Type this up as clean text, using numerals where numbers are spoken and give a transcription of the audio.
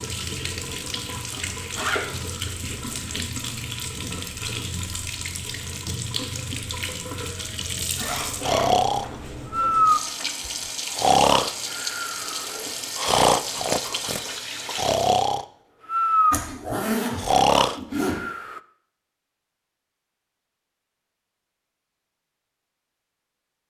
(no speech)